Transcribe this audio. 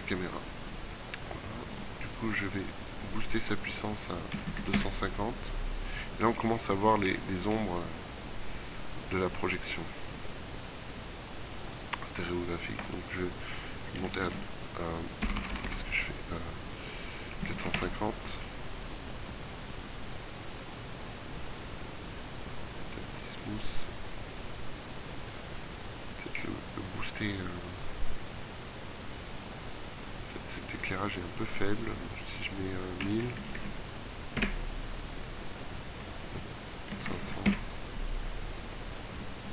caméra. Voilà. Du coup, je vais booster sa puissance à 250. Et là, on commence à voir les ombres de la projection stéréographique. Donc, je vais monter à qu'est-ce que je fais, 450. Peut-être le booster. Cet éclairage est un peu faible. Si je mets 1000, 500.